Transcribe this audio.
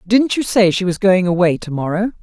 Didn't you say she was going away tomorrow?